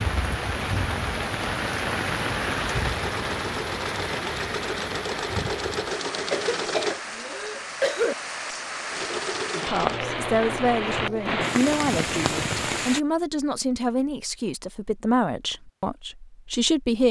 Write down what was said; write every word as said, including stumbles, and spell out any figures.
As there is very little room. You know I love you, and your mother does not seem to have any excuse to forbid the marriage. Watch. She should be here.